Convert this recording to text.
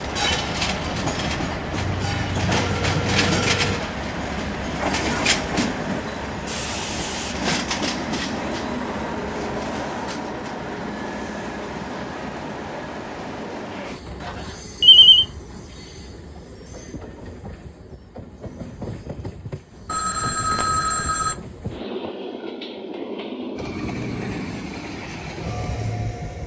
(no speech)